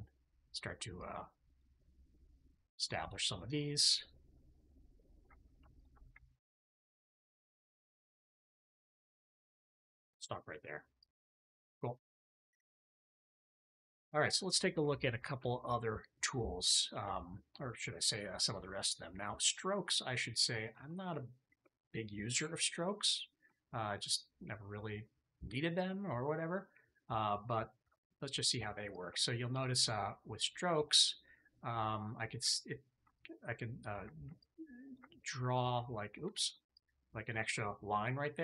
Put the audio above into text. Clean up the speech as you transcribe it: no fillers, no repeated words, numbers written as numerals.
start to establish some of these. Stop right there. Cool. All right, so let's take a look at a couple other tools, or should I say some of the rest of them. Now, strokes, I should say, I'm not a big user of strokes. Just never really needed them or whatever. But let's just see how they work. So you'll notice with strokes, I can draw like, oops, like an extra line right there.